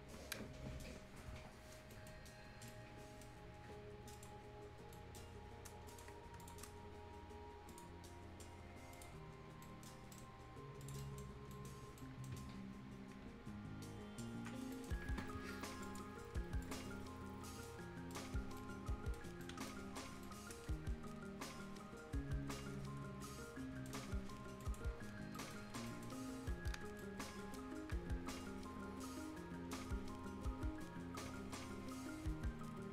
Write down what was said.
(no speech)